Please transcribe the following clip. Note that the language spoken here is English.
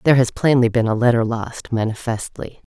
There has plainly been a letter lost, manifestly.